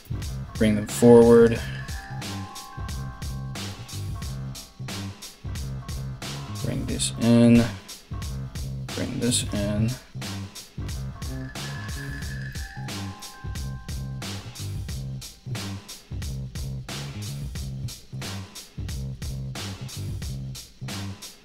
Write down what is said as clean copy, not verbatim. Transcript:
Bring them forward. Bring this in. Bring this in.